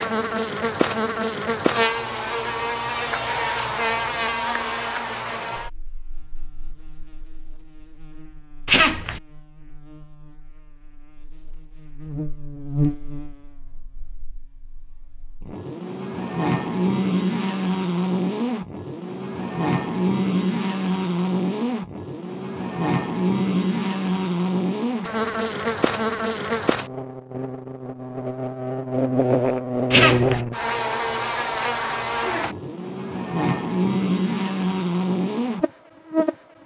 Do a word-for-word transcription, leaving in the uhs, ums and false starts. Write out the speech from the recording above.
(no speech)